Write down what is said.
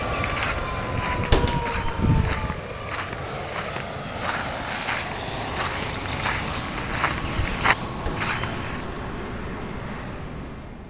(no speech)